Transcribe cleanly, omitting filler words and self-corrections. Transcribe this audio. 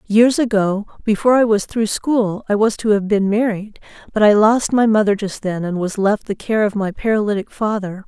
Years ago, before I was through school, I was to have been married, but I lost my mother just then and was left the care of my paralytic father.